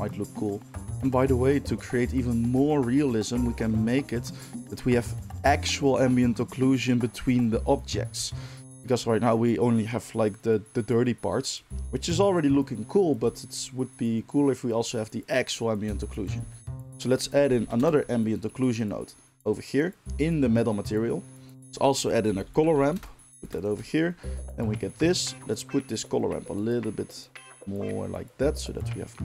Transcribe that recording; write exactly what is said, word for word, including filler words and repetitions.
might look cool. And by the way, to create even more realism, we can make it that we have actual ambient occlusion between the objects. Because right now we only have like the, the dirty parts, which is already looking cool, but it would be cool if we also have the actual ambient occlusion. So let's add in another ambient occlusion node over here in the metal material. Let's also add in a color ramp, put that over here, and we get this. Let's put this color ramp a little bit more like that, so that we have